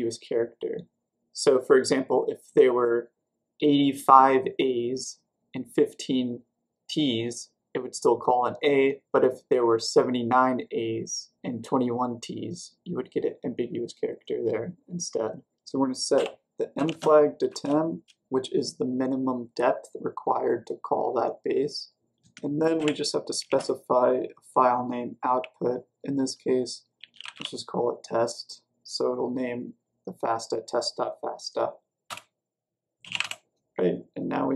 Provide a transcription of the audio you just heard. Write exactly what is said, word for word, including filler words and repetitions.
ambiguous character. So for example, if there were eighty-five A's and fifteen T's, it would still call an A, but if there were seventy-nine A's and twenty-one T's, you would get an ambiguous character there instead. So we're going to set the M flag to ten, which is the minimum depth required to call that base. And then we just have to specify a file name output. In this case, let's just call it test. So it'll name the FASTA test.fasta. Right, and now we